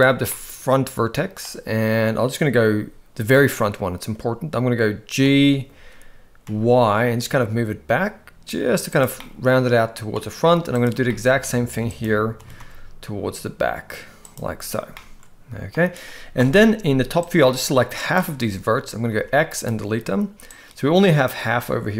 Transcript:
grab the front vertex, and I'm just going to go the very front one. It's important. I'm going to go G, Y, and just kind of move it back just to kind of round it out towards the front. And I'm going to do the exact same thing here towards the back, like so. Okay, and then in the top view, I'll just select half of these verts. I'm going to go X and delete them. So we only have half over here.